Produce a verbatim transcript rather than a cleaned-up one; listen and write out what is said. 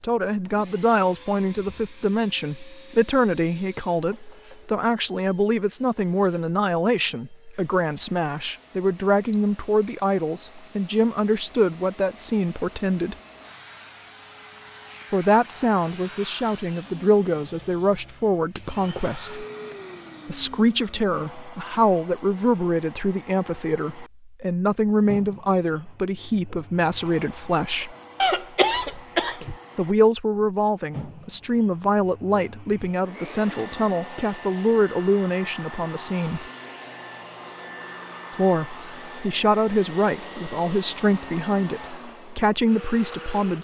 Toda had got the dials pointing to the fifth dimension. Eternity, he called it, though actually I believe it's nothing more than annihilation. A grand smash. They were dragging them toward the idols, and Jim understood what that scene portended. For that sound was the shouting of the Drilgoes as they rushed forward to conquest. A screech of terror, a howl that reverberated through the amphitheater, and nothing remained of either but a heap of macerated flesh. The wheels were revolving. A stream of violet light leaping out of the central tunnel cast a lurid illumination upon the scene. Floor. He shot out his right with all his strength behind it, catching the priest upon the